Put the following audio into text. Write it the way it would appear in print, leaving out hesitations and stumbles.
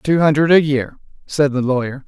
$200 a year, said the lawyer.